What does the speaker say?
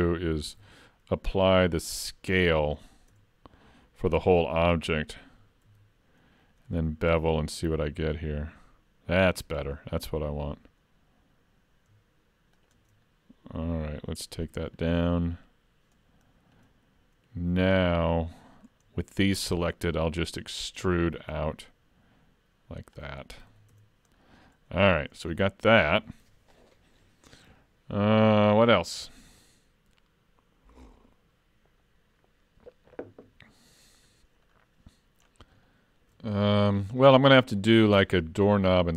is apply the scale for the whole object, and then bevel and see what I get here. That's better. That's what I want. Alright, let's take that down. Now, with these selected, I'll just extrude out like that. Alright, so we got that. What else? Well, I'm going to have to do like a doorknob and